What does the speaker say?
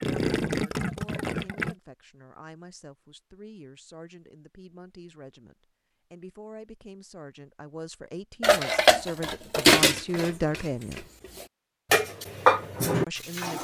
confectioner, I myself was 3 years sergeant in the Piedmontese regiment, and before I became sergeant, I was for 18 months servant of Monsieur d'Artagnan.